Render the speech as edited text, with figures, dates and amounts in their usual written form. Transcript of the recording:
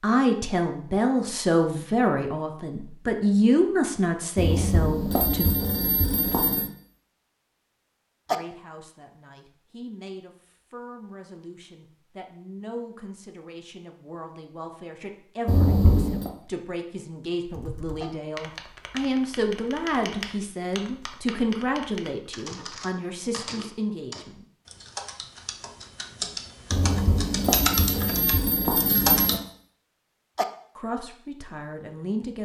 I tell Belle so very often, but you must not say so to... Great House that night, he made a firm resolution that no consideration of worldly welfare should ever induce him to break his engagement with Lily Dale. I am so glad, he said, to congratulate you on your sister's engagement. Crofts retired and leaned against